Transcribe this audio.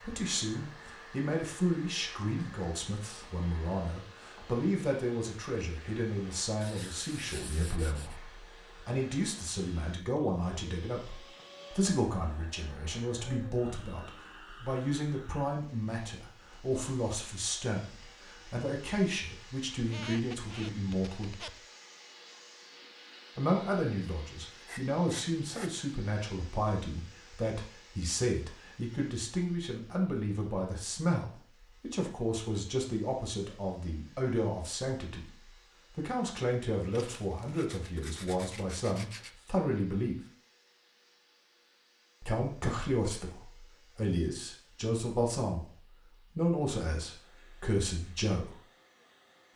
Pretty soon he made a foolish, greedy goldsmith, one Murano, believe that there was a treasure hidden in the sand of the seashore near Palermo, and induced the silly man to go one night to dig it up. Physical kind of regeneration was to be brought about by using the prime matter, or philosopher's stone, and the acacia, which two ingredients would give immortal. Among other new dodges, he now assumed so supernatural a piety that, he said, he could distinguish an unbeliever by the smell, which of course was just the opposite of the odour of sanctity. The Count's claim to have lived for hundreds of years was, by some, thoroughly believed. Count Cagliostro, alias Joseph Balsamo, known also as Cursed Joe.